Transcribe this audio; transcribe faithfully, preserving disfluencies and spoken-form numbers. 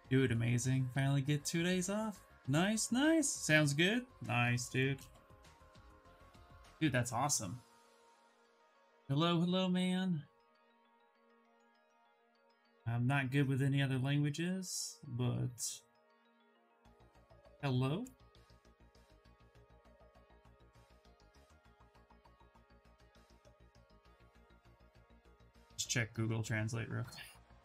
Dude, amazing. Finally get two days off. Nice, nice. Sounds good. Nice, dude. Dude, that's awesome. Hello, hello, man. I'm not good with any other languages, but hello. Just check Google Translate real quick.